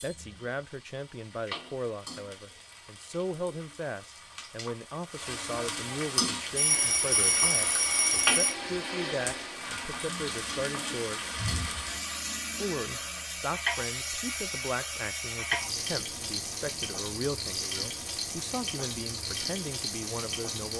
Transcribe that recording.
Betsy grabbed her champion by the forelock, however, and so held him fast, and when the officers saw that the mule was restrained from further attack, they stepped fearfully back and picked up their discarded swords. Ford, Doc's friend, peeped at the blacks acting with the contempt to be expected of a real kangaroo, who saw human beings pretending to be one of those noble